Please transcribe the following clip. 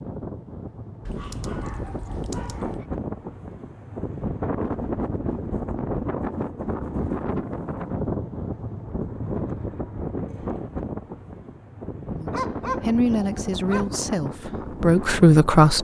Henry Lennox's real self broke through the crust.